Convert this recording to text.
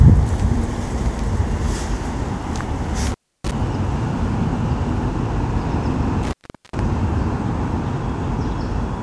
(no speech)